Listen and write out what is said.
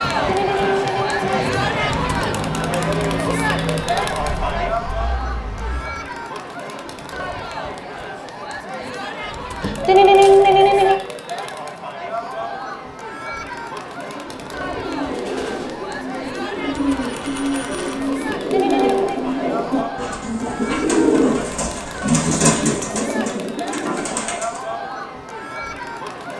(no speech)